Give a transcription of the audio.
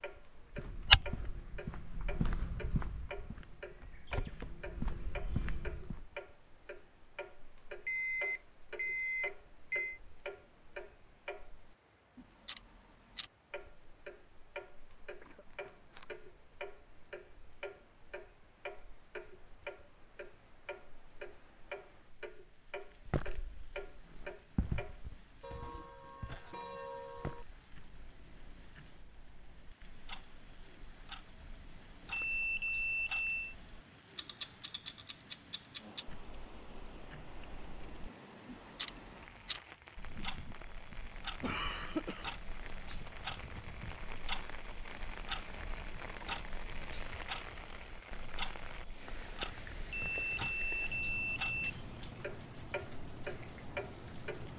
(no speech)